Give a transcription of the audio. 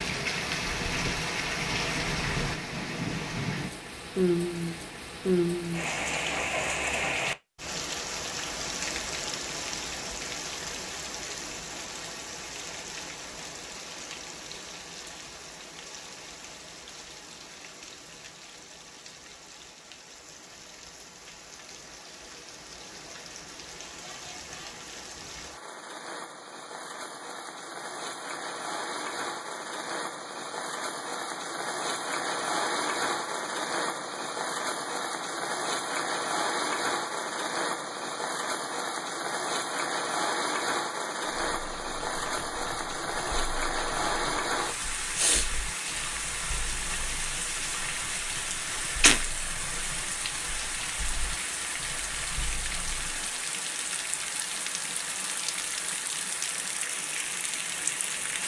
(no speech)